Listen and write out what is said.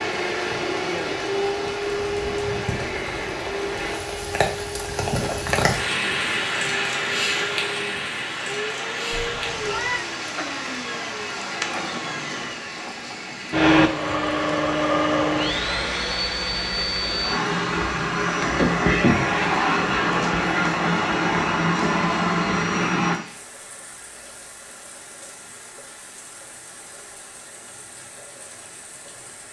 (no speech)